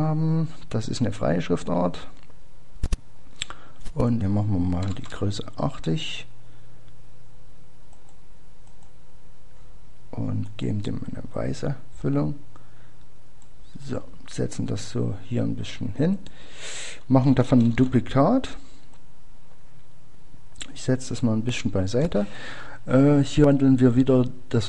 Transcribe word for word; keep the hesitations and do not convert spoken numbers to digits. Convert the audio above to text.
haben. Das ist eine freie Schriftart. Und hier machen wir mal die Größe achtzig. Und geben dem eine weiße Füllung. So, setzen das so hier ein bisschen hin. Machen davon ein Duplikat. Ich setze das mal ein bisschen beiseite. Äh, hier wandeln wir wieder das